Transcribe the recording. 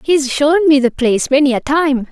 He's shown me the place many a time.